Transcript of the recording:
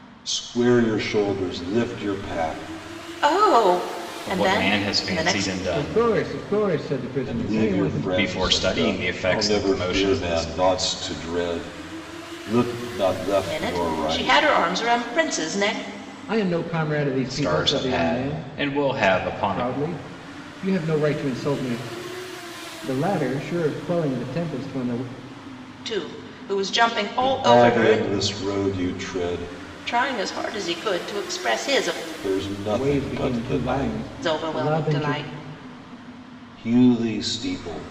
Square your shoulders, lift your pack. Oh, and what man has fancied and done. Of course, said the prisoner. Before studying the effects of commotion. Thoughts to dread. Look not left nor right. She had her arms around the prince's neck. I am no comrade of these people, said the young man. And will have upon proudly. You have no right to insult me. The latter, sure of quelling the tempest when the... Two, who was jumping all over her. This road you tread. Trying as hard as he could to express his... There's nothing but the night. His overwhelming delight. Hew these steeple,